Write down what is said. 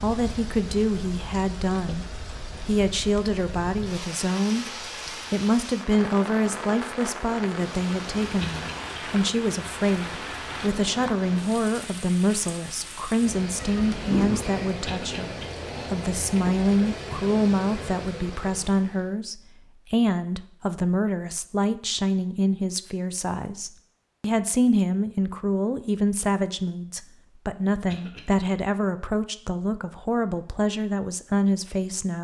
All that he could do he had done. He had shielded her body with his own. It must have been over his lifeless body that they had taken her, and she was afraid, with a shuddering horror of the merciless, crimson-stained hands that would touch her, of the smiling, cruel mouth that would be pressed on hers, and of the murderous light shining in his fierce eyes. She had seen him in cruel, even savage moods, but nothing that had ever approached the look of horrible pleasure that was on his face now.